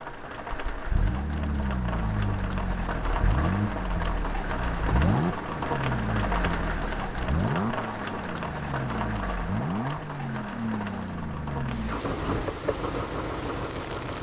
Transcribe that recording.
(no speech)